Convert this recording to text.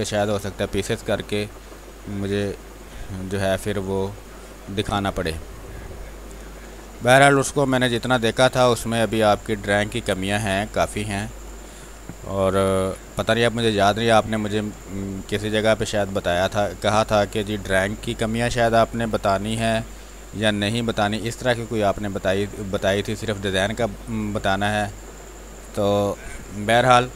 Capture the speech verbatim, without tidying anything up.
शायद हो सकता है पीसेस करके मुझे जो है फिर वो दिखाना पड़े। बहरहाल उसको मैंने जितना देखा था उसमें अभी आपकी ड्राइंग की कमियां हैं, काफ़ी हैं, और पता नहीं, अब मुझे याद नहीं, आपने मुझे किसी जगह पे शायद बताया था, कहा था कि जी ड्राइंग की कमियां शायद आपने बतानी है या नहीं बतानी, इस तरह की कोई आपने बताई बताई थी, सिर्फ डिज़ाइन का बताना है। तो बहरहाल